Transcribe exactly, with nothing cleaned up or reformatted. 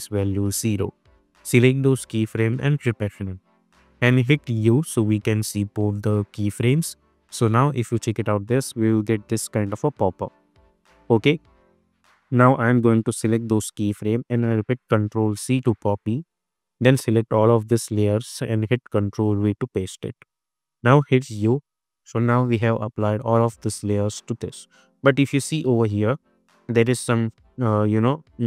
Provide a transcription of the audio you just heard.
value zero. Select those keyframe and refresh it. And hit U so we can see both the keyframes. So now if you check it out this, we will get this kind of a pop-up. Okay. Now I am going to select those keyframe and I hit control C to copy. Then select all of these layers and hit control V to paste it. Now hit U. So now we have applied all of these layers to this. But if you see over here, there is some, uh, you know,